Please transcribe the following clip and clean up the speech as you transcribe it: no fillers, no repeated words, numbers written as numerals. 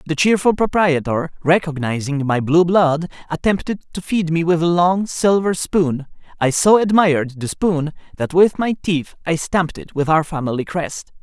The cheerful proprietor, recognizing my blue blood, attempted to feed me with a long silver spoon. I so admired the spoon that with my teeth I stamped it with our family crest.